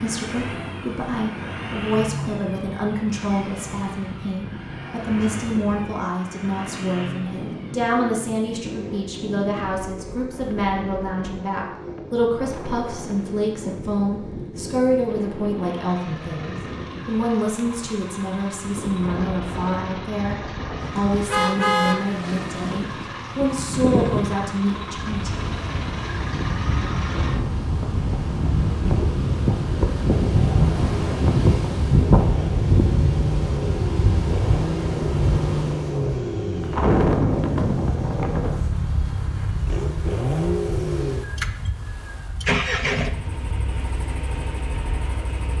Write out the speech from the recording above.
Mr. Brooke, goodbye. Her voice quivered with an uncontrollable spasm of pain, but the misty, mournful eyes did not swerve from his. Down on the sandy strip of beach below the houses, groups of men were lounging back. Little crisp puffs and flakes of foam scurried over the point like elfin things. When one listens to its never-ceasing murmur of far out there, always sounding the midnight of midday, one's soul goes out to meet eternity.